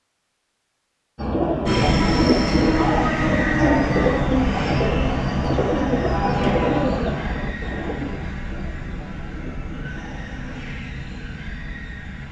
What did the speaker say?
(no speech)